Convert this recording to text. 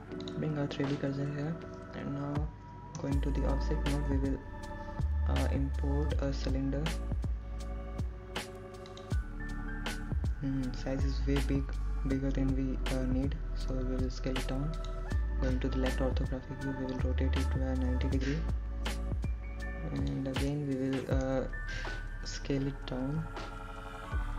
bring our 3D cursor here, and now going to the object mode, we will import a cylinder. Size is way bigger than we need, so we will scale it down. Going to the left orthographic view, we will rotate it to a 90 degree, and again we will scale it down